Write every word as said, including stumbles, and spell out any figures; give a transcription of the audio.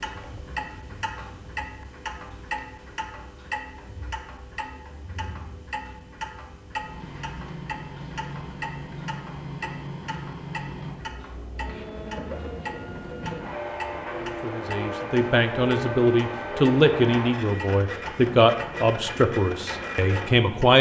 For his age, they banked on his ability to lick any Negro boy that got obstreperous. He became a quiet